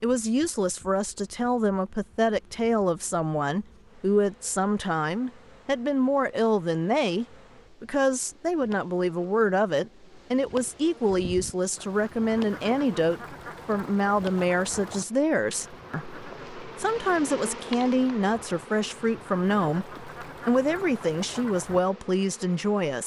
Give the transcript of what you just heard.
It was useless for us to tell them a pathetic tale of someone who at some time had been more ill than they, because they would not believe a word of it, and it was equally useless to recommend an antidote for mal de mer such as theirs. Sometimes it was candy, nuts, or fresh fruit from Nome, and with everything she was well pleased and joyous.